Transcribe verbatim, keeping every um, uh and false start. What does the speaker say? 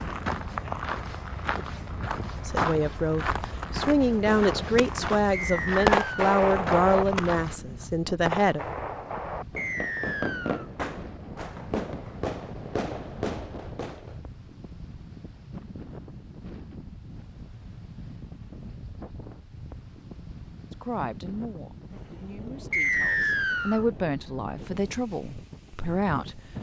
said Way Up Road, swinging down its great swags of many-flowered garland masses into the head of described and more, with numerous details, and they were burnt alive for their trouble. Per out,